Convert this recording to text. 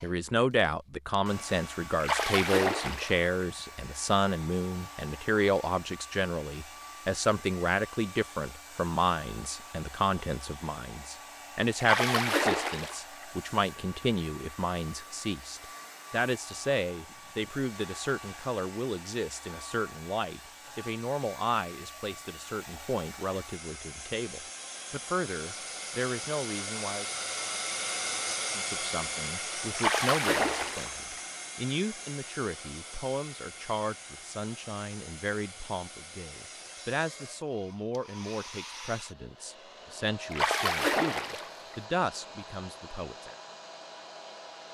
There is no doubt that common sense regards tables and chairs and the sun and moon and material objects generally as something radically different from minds and the contents of minds, and as having an existence which might continue if minds ceased. That is to say, they prove that a certain color will exist in a certain light if a normal eye is placed at a certain point relatively to the table. But further, there is no reason why of something with which nobody is acquainted. In youth and maturity, poems are charged with sunshine and varied pomp of day. But as the soul more and more takes precedence, the sensuous still included, the dusk becomes the poet's